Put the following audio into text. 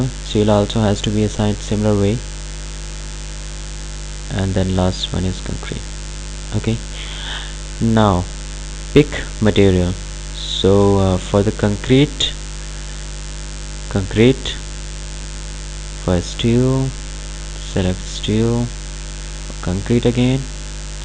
shield also has to be assigned similar way, and then last one is concrete. Okay, now pick material. So for the concrete, for steel, select steel, concrete again,